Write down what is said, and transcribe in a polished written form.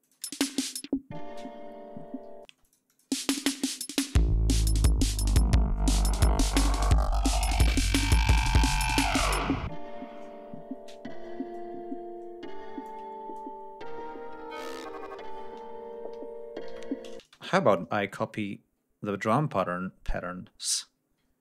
How about I copy the drum patterns